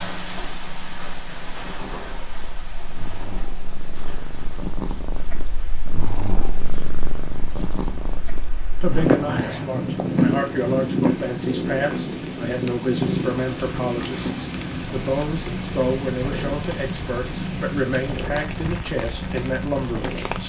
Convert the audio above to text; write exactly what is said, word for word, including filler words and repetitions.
To bring a nice smart. My archaeological fancies past, I had no visits from anthropologists. The bones and skull were never shown to experts, but remained packed in a chest in that lumber yard